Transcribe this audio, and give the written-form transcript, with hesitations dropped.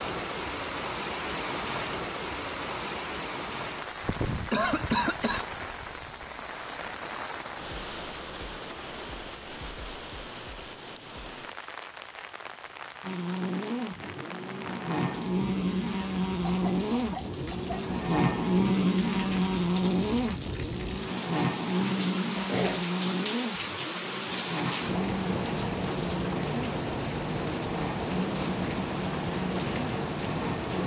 (no speech)